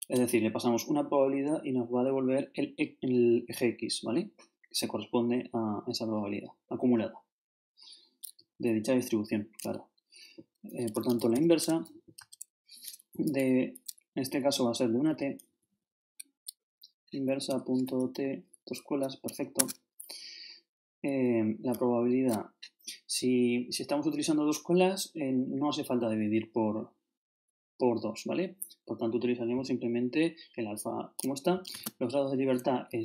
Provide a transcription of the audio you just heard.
Es decir, le pasamos una probabilidad y nos va a devolver el eje X, ¿vale? Que se corresponde a esa probabilidad acumulada de dicha distribución, claro. Por tanto, la inversa en este caso va a ser de una t, inversa.t, dos colas, perfecto. La probabilidad, si estamos utilizando dos colas, no hace falta dividir por 2, ¿vale? Por tanto, utilizaremos simplemente el alfa como está. Los grados de libertad